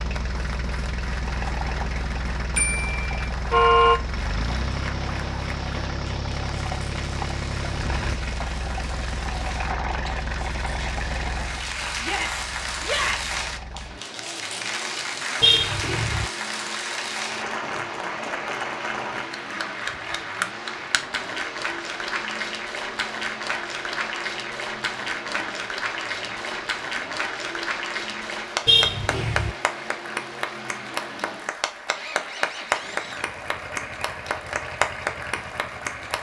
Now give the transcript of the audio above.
(no speech)